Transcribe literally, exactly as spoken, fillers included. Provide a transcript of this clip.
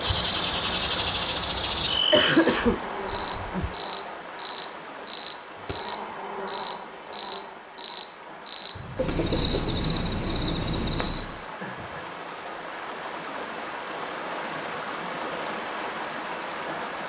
(no speech)